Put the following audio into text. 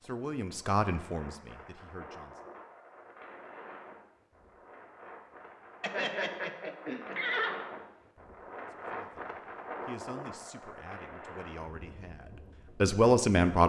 Sir William Scott informs me that he heard Johnson. He is only super adding to what he already had, as well as a man brought